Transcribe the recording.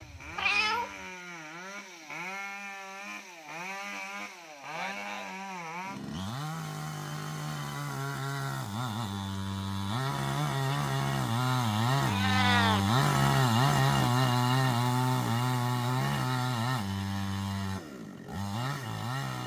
(no speech)